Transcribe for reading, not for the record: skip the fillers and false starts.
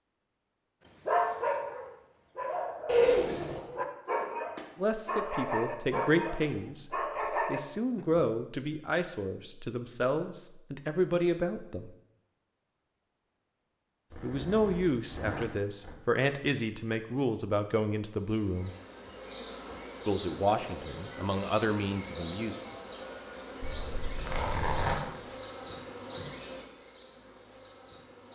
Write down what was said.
Less sick people take great pains. They soon grow to be eyesores to themselves and everybody about them. It was no use, after this, for Aunt Izzy to make rules about going into the Blue Room. Schools at Washington, among other means of amusement.